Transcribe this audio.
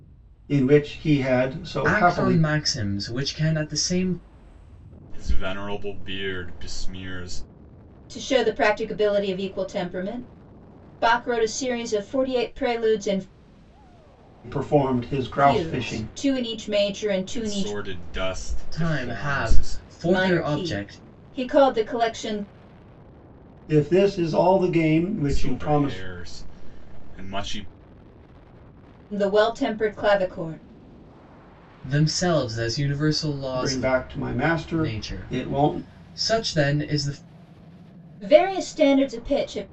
in which he had so happily... on maxims which can at the same... His venerable beard besmears. To show the practicability of equal temperament, Bach wrote a series of 48 preludes and performed his grouse fishing. 2 in each major and 2 in each sordid dust time have for their object. He called the collection... If this is all the game which you promised... And mushy... The well-tempered clavichord. Themselves as universal laws... Bring back to my master... Nature. It won't... Such then is the... Various standards of pitch have